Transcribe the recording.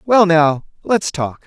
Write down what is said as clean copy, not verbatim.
Well now, let's talk.